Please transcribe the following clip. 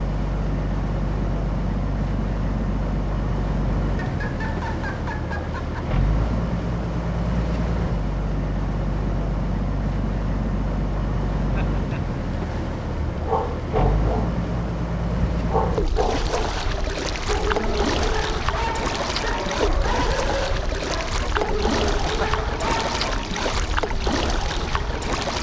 (no speech)